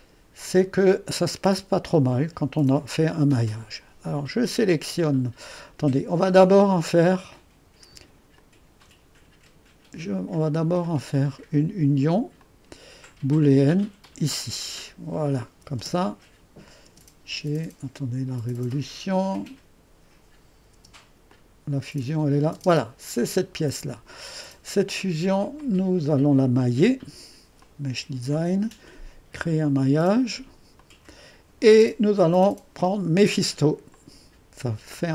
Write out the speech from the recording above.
c'est que ça se passe pas trop mal quand on a fait un maillage. Alors je sélectionne, attendez, on va d'abord en faire une union booléenne ici. Voilà, comme ça. Attendez, la révolution. La fusion, elle est là. Voilà, c'est cette pièce-là. Cette fusion, nous allons la mailler. Mesh Design, créer un maillage. Et nous allons prendre Mephisto. Ça fait